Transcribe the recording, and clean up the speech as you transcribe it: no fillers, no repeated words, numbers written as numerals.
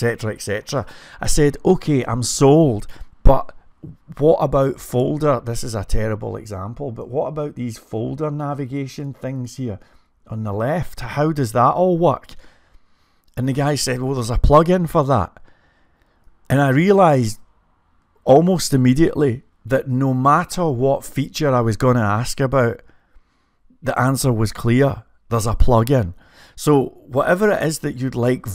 etc, etc. I said, okay, I'm sold, but what about folder? This is a terrible example, but what about these folder navigation things here on the left? How does that all work? And the guy said, well, there's a plugin for that. And I realized almost immediately that no matter what feature I was going to ask about, the answer was clear. There's a plugin. So whatever it is that you'd like